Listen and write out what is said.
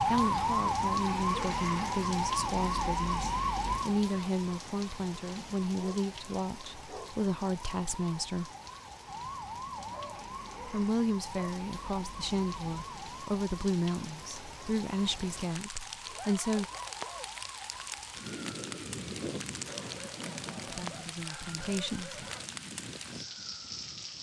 Down the hall, while Indians working Higgins' squaw's business, and neither him nor Cornplanter, when he relieved watch, was a hard taskmaster. From Williams Ferry, across the Shenandoah, over the Blue Mountains, through Ashby's Gap, and so back to the plantations.